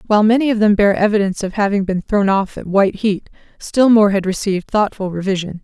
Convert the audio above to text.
While many of them bear evidence of having been thrown off at white heat, still more had received thoughtful revision.